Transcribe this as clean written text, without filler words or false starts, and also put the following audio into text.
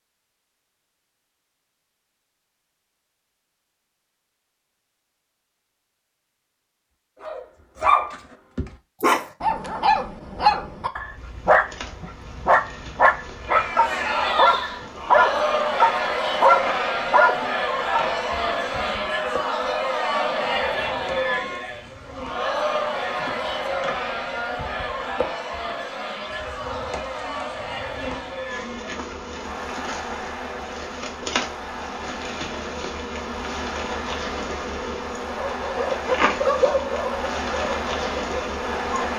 (no speech)